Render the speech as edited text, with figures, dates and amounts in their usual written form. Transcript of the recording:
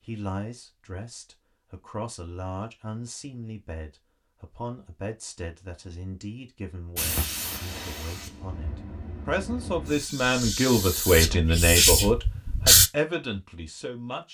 He lies, dressed, across a large, unseemly bed, upon a bedstead that has indeed given way and could wait upon it. Presence of this man Gilverthwaite in the neighbourhood had evidently so much